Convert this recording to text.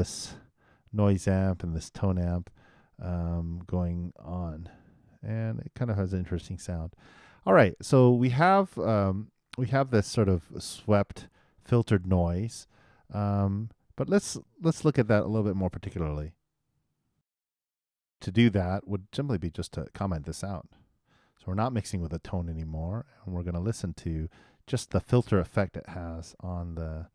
this noise amp and this tone amp going on, and it kind of has an interesting sound. All right, so we have this sort of swept filtered noise, but let's look at that a little bit more particularly. To do that would simply be just to comment this out. So we're not mixing with a tone anymore, and we're going to listen to just the filter effect it has on the